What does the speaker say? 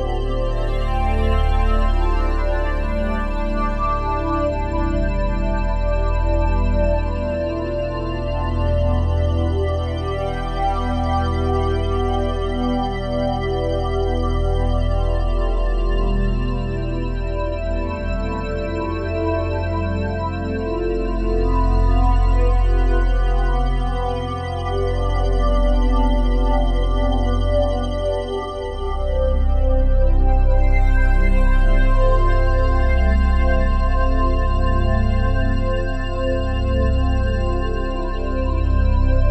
(no speech)